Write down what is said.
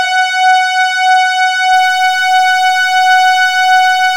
(no speech)